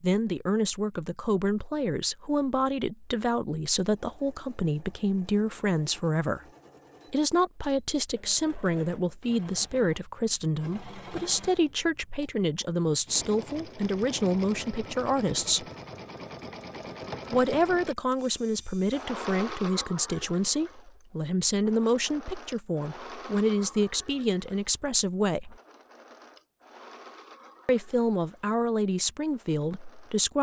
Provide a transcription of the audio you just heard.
Then the earnest work of the Coburn Players, who embodied it devoutly so that the whole company became dear friends forever. It is not pietistic simpering that will feed the spirit of Christendom, but a steady church patronage of the most skillful and original motion picture artists. Whatever the congressman is permitted to frank to his constituency, let him send in the motion picture form when it is the expedient and expressive way. A film of Our Lady Springfield describes